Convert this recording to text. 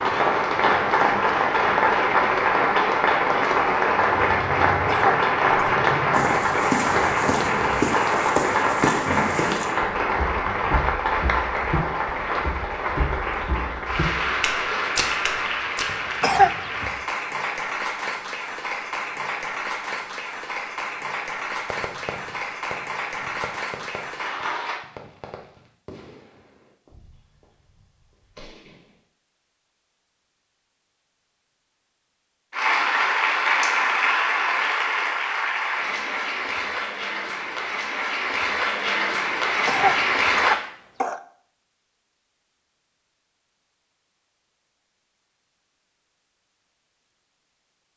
(no speech)